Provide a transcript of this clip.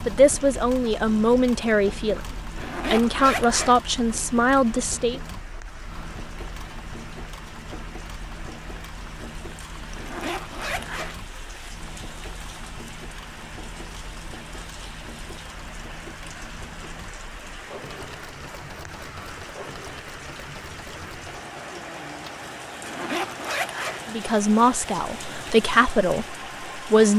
But this was only a momentary feeling, and Count Rostopchin smiled disdainfully. Because Moscow, the capital, was